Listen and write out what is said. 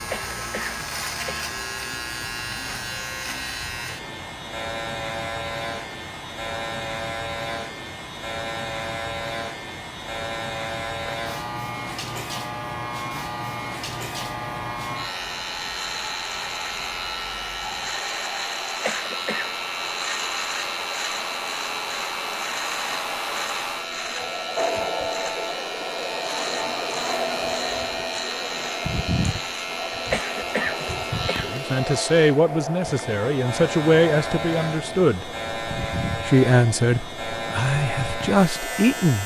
And to say what was necessary in such a way as to be understood. She answered, I have just eaten.